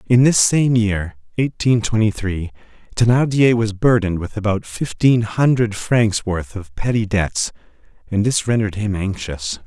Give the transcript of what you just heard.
In this same year, 1823, Thénardier was burdened with about 1,500 francs worth of petty debts, and this rendered him anxious.